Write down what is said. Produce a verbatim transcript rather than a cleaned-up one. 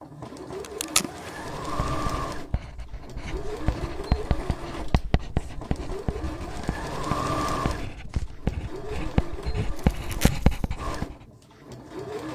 (no speech)